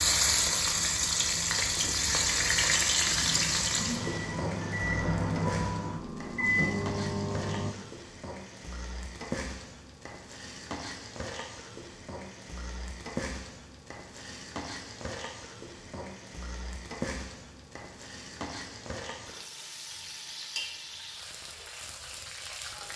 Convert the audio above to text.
(no speech)